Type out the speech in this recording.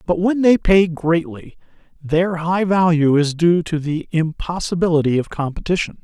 But when they pay greatly, their high value is due to the impossibility of competition.